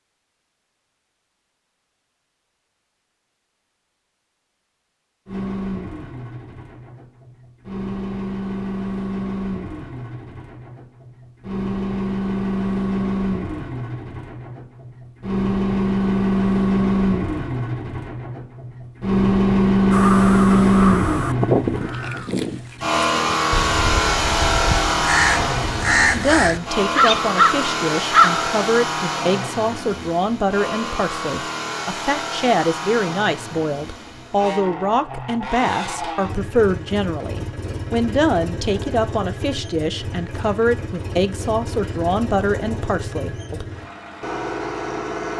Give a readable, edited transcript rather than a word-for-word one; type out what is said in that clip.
Then, take it up on a fish dish and cover it with egg sauce or drawn butter and parsley. A fat shad is very nice boiled, although rock and bass are preferred generally. When done, take it up on a fish dish and cover it with egg sauce or drawn butter and parsley.